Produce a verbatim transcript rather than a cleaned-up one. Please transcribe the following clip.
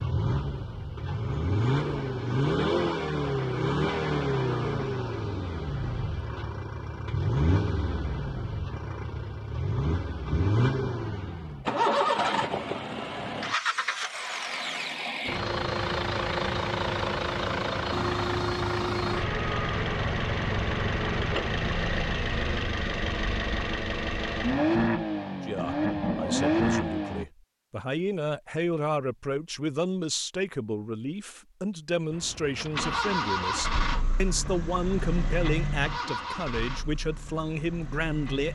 I said resolutely. The hyena hailed our approach with unmistakable relief and demonstrations of friendliness, hence the one compelling act of courage which had flung him grandly